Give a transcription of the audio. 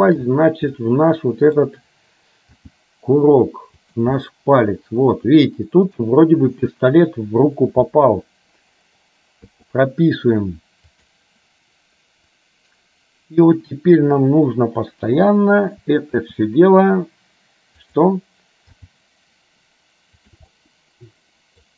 Значит, в наш вот этот курок, в наш палец. Вот, видите, тут вроде бы пистолет в руку попал. Прописываем. И вот теперь нам нужно постоянно это все дело, что?